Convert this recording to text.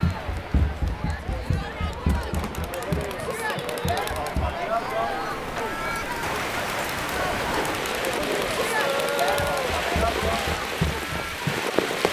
(no speech)